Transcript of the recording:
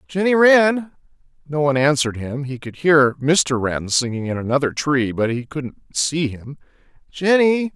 Jenny Wren! No one answered him. He could hear Mr. Wren singing in another tree, but he couldn't see him. Jenny!